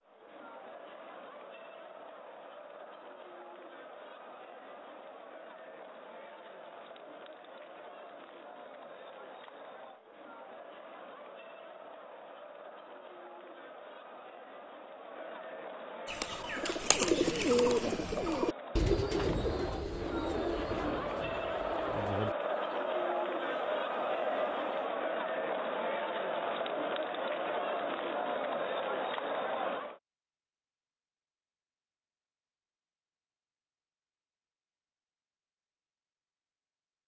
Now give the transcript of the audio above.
(no speech)